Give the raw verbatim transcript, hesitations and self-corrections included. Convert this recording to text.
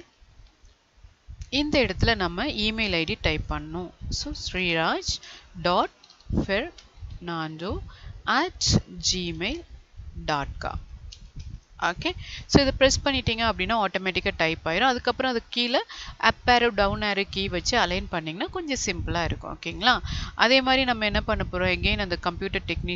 இந்த இடத்துல நம்ம இமெயில் ஐடி டைப் பண்ணணும். So Sriraj dot Fernando at Gmail dot com. Okay, so இதை ப்ரெஸ் பண்ணிட்டீங்க அப்படின்னா ஆட்டோமேட்டிக்காக டைப் ஆயிரும். அதுக்கப்புறம் அது கீழே அப் ஆரோ டவுன் ஆரோ கீ வச்சு அலைன் பண்ணிங்கன்னா கொஞ்சம் சிம்பிளாக இருக்கும். ஓகேங்களா? அதே மாதிரி நம்ம என்ன பண்ண போகிறோம், எகெயின் அந்த கம்ப்யூட்டர் டெக்னீஷியன்